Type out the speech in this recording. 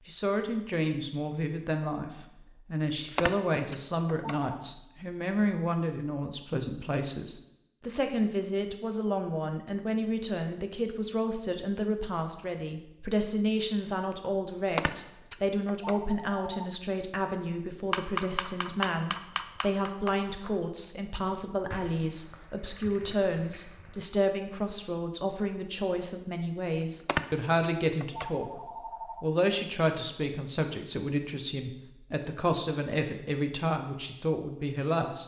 She saw it in dreams more vivid than life, and as she fell away to slumber at nights, her memory wandered in all its pleasant places. The second visit was a long one, and when he returned the kid was roasted and the repast ready. Predestinations are not all direct. They do not open out in a straight avenue before the predestined man. They have blind courts, impassable alleys, obscure turns, disturbing crossroads offering the choice of many ways. She could hardly get him to talk, although she tried to speak on subjects that would interest him, at the cost of an effort every time which she thought would be her last.